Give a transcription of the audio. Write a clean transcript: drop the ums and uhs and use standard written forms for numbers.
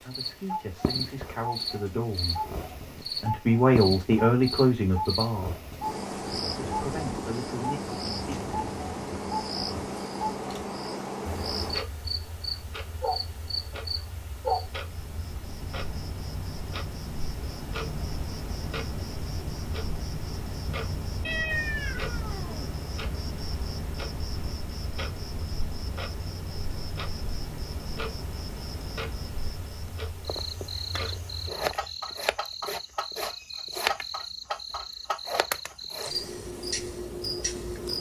Now the skeeter sings his carols to the dawn, and bewails the early closing of the bar, to prevent the little nip of sleep.